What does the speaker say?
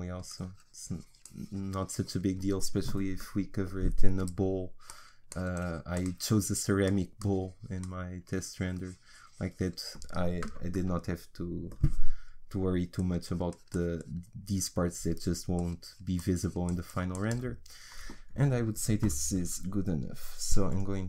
Also, it's not such a big deal, especially if we cover it in a bowl. I chose a ceramic bowl in my test render. Like that, I did not have to worry too much about these parts that just won't be visible in the final render. And I would say this is good enough. So I'm going